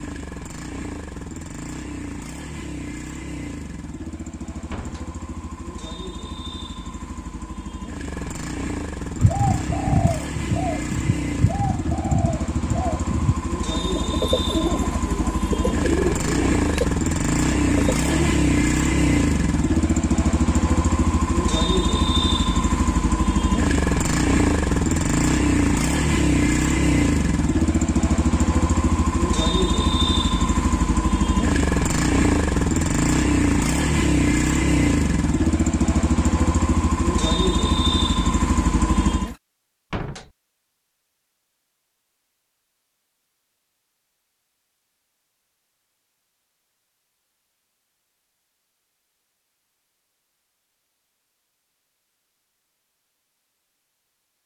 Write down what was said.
(no speech)